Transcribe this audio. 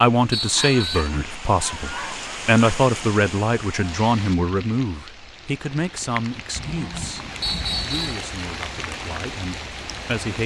I wanted to save Bernard if possible, and I thought if the red light which had drawn him were removed, he could make some excuse. Julius knew about the red light, and as he